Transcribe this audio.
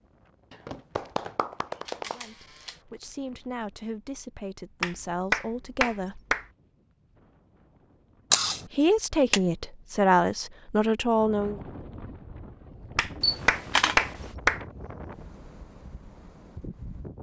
which seemed now to have dissipated themselves altogether. "He is taking it," said Alice, not at all knowing.